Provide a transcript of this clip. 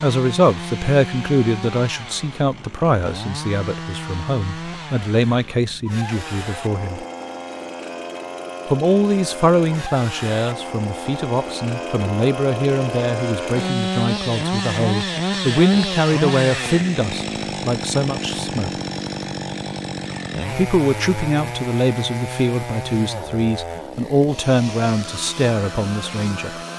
As a result, the pair concluded that I should seek out the prior, since the abbot was from home, and lay my case immediately before him. From all these furrowing ploughshares, from the feet of oxen, from a labourer here and there who was breaking the dry clods with a hoe, the wind carried away a thin dust like so much smoke. People were trooping out to the labours of the field by 2s and 3s, and all turned round to stare upon this ranger.